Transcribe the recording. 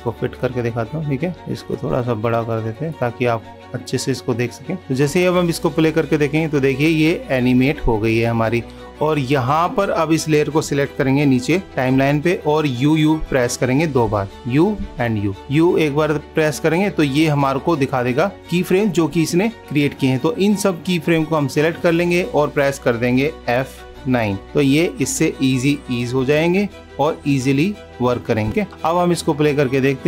इसको फिट करके दिखाता हूँ। ठीक है, इसको थोड़ा सा बड़ा कर देते हैं ताकि आप अच्छे से इसको देख सकें। तो जैसे ही अब हम इसको प्ले करके देखेंगे तो देखिए ये एनिमेट हो गई है हमारी। और यहाँ पर अब इस लेयर को सिलेक्ट करेंगे नीचे टाइमलाइन पे और यू प्रेस करेंगे 2 बार, यू एंड यू एक बार प्रेस करेंगे तो ये हमारे को दिखा देगा की फ्रेम जो कि इसने क्रिएट किए हैं। तो इन सब की फ्रेम को हम सिलेक्ट कर लेंगे और प्रेस कर देंगे F9, तो ये इससे ईज हो जाएंगे और इजीली वर्क करेंगे। अब हम इसको प्ले करके देखते हैं।